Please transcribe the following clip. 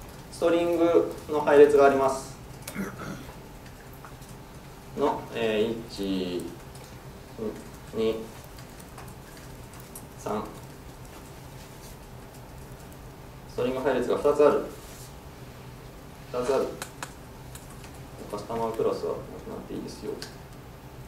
ストリングの配列がありますの、1、2、3ストリング配列が2つあるカスタマークラスはなくなっていいですよ。